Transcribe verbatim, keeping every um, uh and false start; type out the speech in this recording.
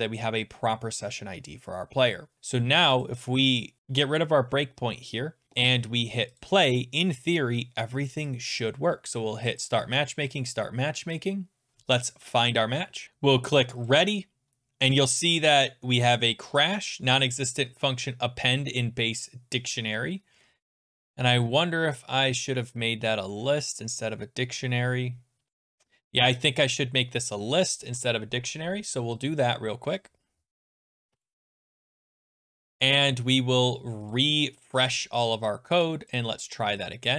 that we have a proper session I D for our player. So now if we get rid of our breakpoint here and we hit play, in theory, everything should work. So we'll hit start matchmaking, start matchmaking. Let's find our match. We'll click ready and you'll see that we have a crash, non-existent function append in base dictionary. And I wonder if I should have made that a list instead of a dictionary. Yeah, I think I should make this a list instead of a dictionary. So we'll do that real quick. And we will refresh all of our code and let's try that again.